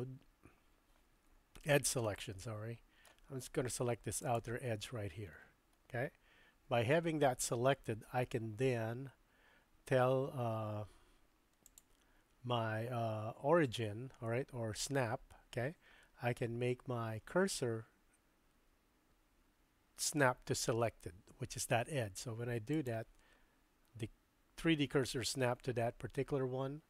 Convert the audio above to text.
edge selection, sorry. I'm just going to select this outer edge right here. Okay. By having that selected, I can then tell my origin, all right, or snap. Okay. I can make my cursor snap to selected, which is that edge. So when I do that, the 3D cursor snap to that particular one,